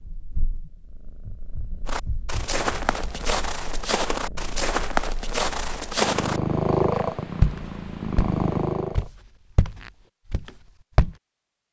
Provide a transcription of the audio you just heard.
(no speech)